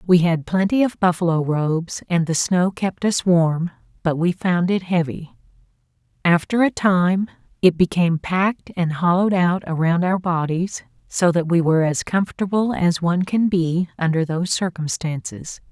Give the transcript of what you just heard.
We had plenty of buffalo robes, and the snow kept us warm, but we found it heavy. After a time, it became packed and hollowed out around our bodies, so that we were as comfortable as one can be under those circumstances.